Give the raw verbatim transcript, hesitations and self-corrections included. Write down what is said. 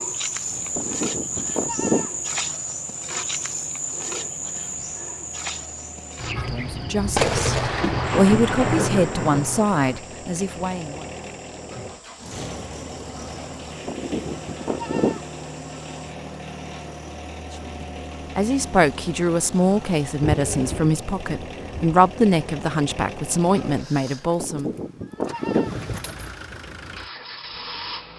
Justice, or he would cock his head to one side, as if weighing one. As he spoke, he drew a small case of medicines from his pocket and rubbed the neck of the hunchback with some ointment made of balsam.